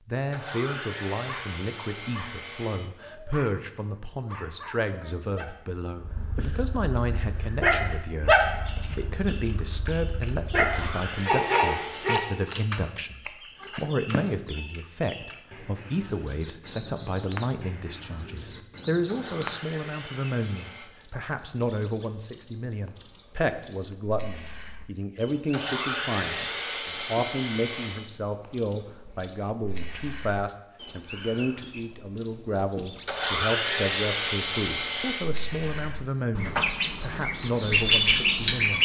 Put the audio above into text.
There fields of light and liquid ether flow, purged from the ponderous dregs of earth below. Because my line had connection with the earth, it could have been disturbed electrically by conduction instead of induction. Or it may have been the effect of ether waves set up by the lightning discharges. There is also a small amount of ammonia, perhaps not over 160 million. Peck was a glutton, eating everything she could find, often making himself ill by gobbling too fast and forgetting to eat a little gravel to help digest his food. Also a small amount of ammonia, perhaps not over 160 million.